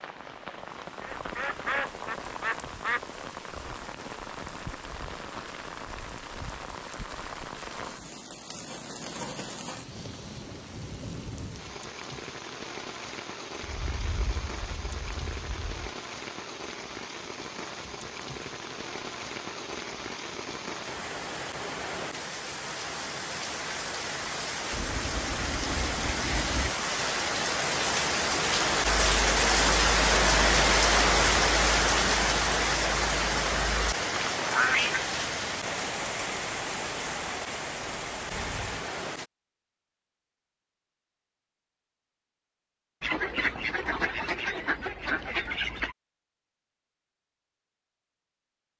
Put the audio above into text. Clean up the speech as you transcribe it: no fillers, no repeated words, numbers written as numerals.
(no speech)